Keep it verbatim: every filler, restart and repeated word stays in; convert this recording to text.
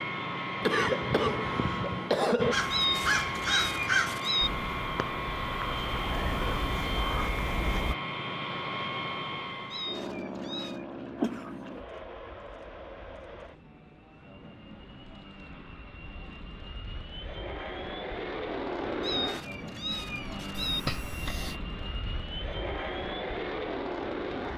(no speech)